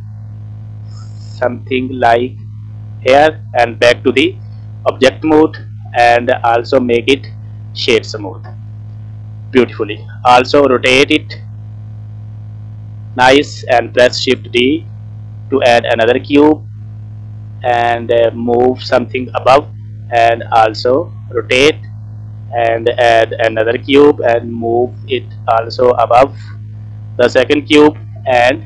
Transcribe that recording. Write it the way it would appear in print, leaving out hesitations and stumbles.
something like here, and back to the object mode, and also make it shade smooth beautifully. Also rotate it nice and press Shift D to add another cube, and move something above, and also rotate and add another cube and move it also above the second cube, and